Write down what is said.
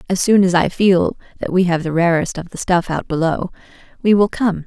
As soon as I feel that we have the rarest of the stuff out below, we will come